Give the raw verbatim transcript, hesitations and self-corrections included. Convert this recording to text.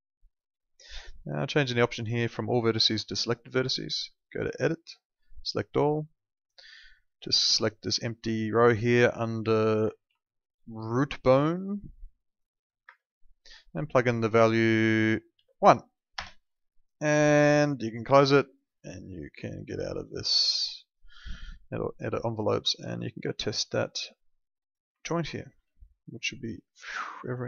Now changing the option here from all vertices to selected vertices. Go to edit, select all. Just select this empty row here under root bone and plug in the value one. And you can close it and you can get out of this edit envelopes and you can go test that joint here, which should be everything.